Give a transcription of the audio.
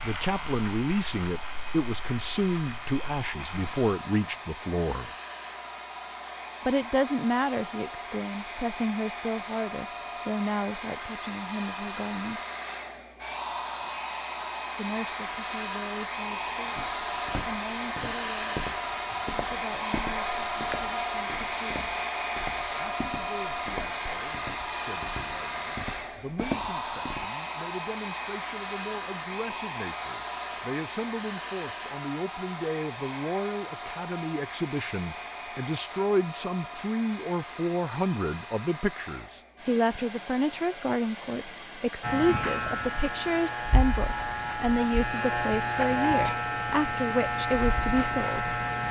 the chaplain releasing it, it was consumed to ashes before it reached the floor. "But it doesn't matter," he exclaimed, pressing her still harder, though now without touching the hem of her garment. The nurse looked at her very closely, and no one said a word. About the militant section made a demonstration of a more aggressive nature. They assembled in force on the opening day of the Royal Academy exhibition and destroyed some 300 or 400 of the pictures. He left her the furniture of Gardencourt, exclusive of the pictures and books, and the use of the place for a year, after which it was to be sold.